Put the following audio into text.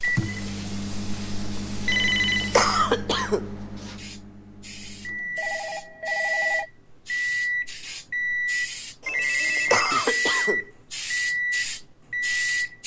(no speech)